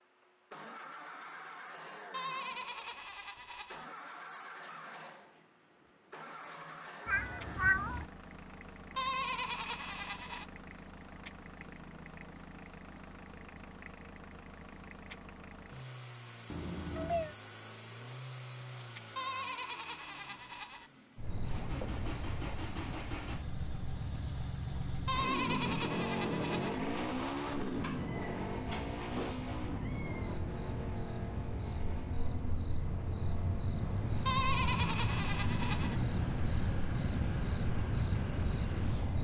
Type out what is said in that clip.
(no speech)